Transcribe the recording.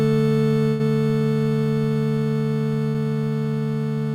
(no speech)